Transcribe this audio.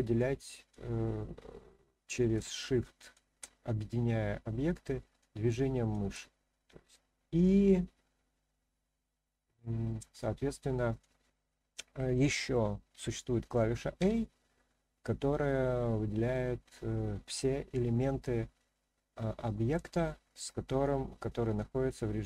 определять через Shift, объединяя объекты, движением мыши. И, соответственно, еще существует клавиша A, которая выделяет все элементы объекта, который находится в режиме